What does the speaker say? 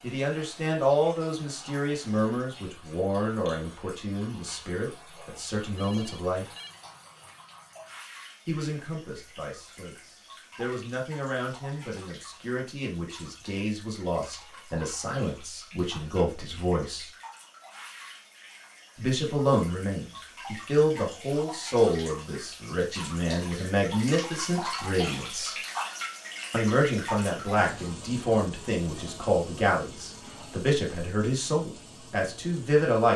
Did he understand all those mysterious murmurs which warn or importune the spirit at certain moments of life? He was encompassed by space. There was nothing around him but an obscurity in which his gaze was lost, and a silence which engulfed his voice. Bishop alone remained. He filled the whole soul of this wretched man with a magnificent radiance. On emerging from that black and deformed thing which is called the galleys, the bishop had heard his soul, as too vivid a light